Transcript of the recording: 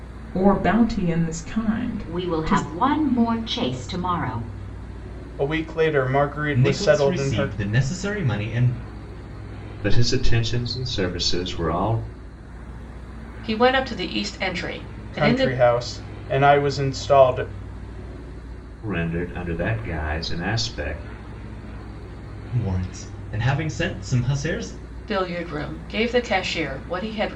or bounty in this kind. We will have one more chase tomorrow. A week later, Marguerite was settled in her... the necessary money and... But his attentions and services were all... He went up to the east entry. Country house, and I was installed... rendered under that guise and aspect. Warrants. And having sent some hussars... Billiard room. Gave the cashier what he had